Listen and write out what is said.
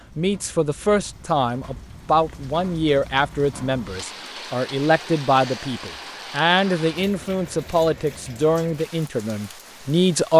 meets for the first time about 1 year after its members are elected by the people, and the influence of politics during the interim needs